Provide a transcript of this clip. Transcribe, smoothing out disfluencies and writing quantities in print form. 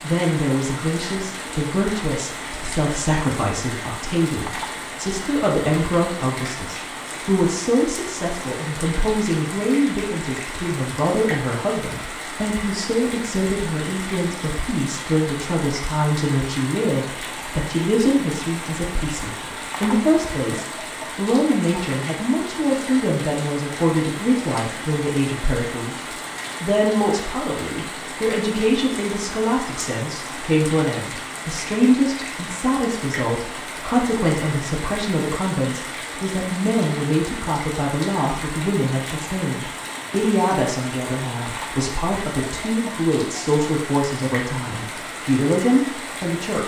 Then there was the gracious, the virtuous, self-sacrificing Octavian, sister of the Emperor Augustus, who was so successful in composing grave differences between her brother and her husband, and who so exerted her influence for peace during the troublous times in which she lived, that she lives in history as a peacemaker. In the first place, the Roman matron had much more freedom than was afforded a Greek wife during the age of Pericles. Then, most probably, her education in the scholastic sense came to an end. The strangest and saddest result, consequent on the suppression of the convents, was that men were made to profit by the loss that the women had sustained. Heliobas, on the other hand, was part of the two great social forces of our time, feudalism and the church.